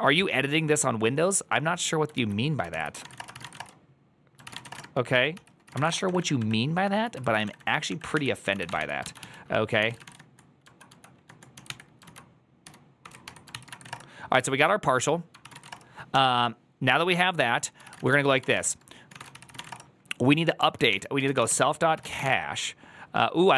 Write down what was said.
Are you editing this on Windows? I'm not sure what you mean by that. Okay. I'm not sure what you mean by that, but I'm actually pretty offended by that. Okay. All right, so we got our partial. Now that we have that, we're going to go like this. We need to update. We need to go self.cache. Ooh,